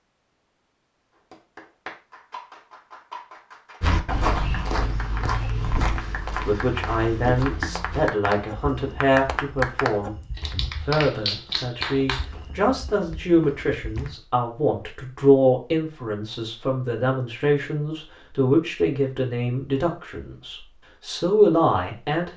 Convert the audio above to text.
with which I then sped like a hunted hare to her form. "Further," said she, "just as geometricians are wont to draw inferences from their demonstrations, to which they give the name deductions, so will I add